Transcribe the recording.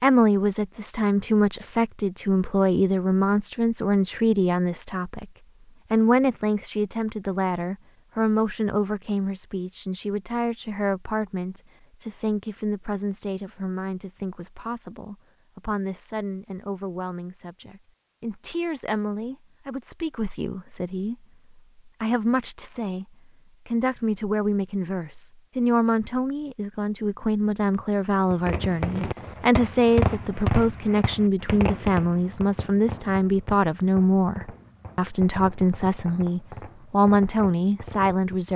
Emily was at this time too much affected to employ either remonstrance or entreaty on this topic, and when at length she attempted the latter, her emotion overcame her speech, and she retired to her apartment to think, if in the present state of her mind to think was possible, upon this sudden and overwhelming subject. "In tears, Emily, I would speak with you," said he. "I have much to say. Conduct me to where we may converse. Signor Montoni is gone to acquaint Madame Clairval of our journey, and to say that the proposed connection between the families must from this time be thought of no more." Often talked incessantly, while Montoni, silent, reserved,